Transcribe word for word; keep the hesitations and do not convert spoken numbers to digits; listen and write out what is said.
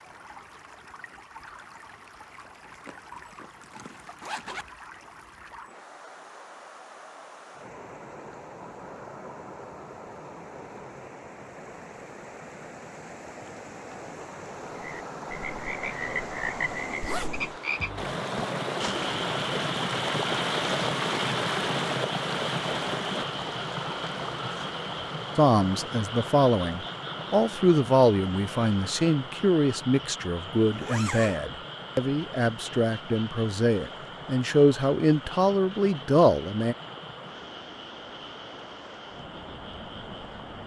Psalms as the following. All through the volume we find the same curious mixture of good and bad, heavy, abstract, and prosaic, and shows how intolerably dull a man